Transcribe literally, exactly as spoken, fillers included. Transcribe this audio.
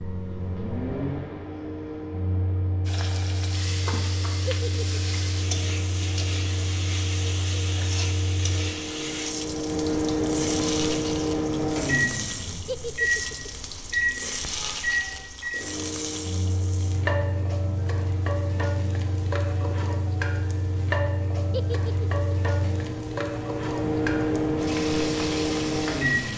(no speech)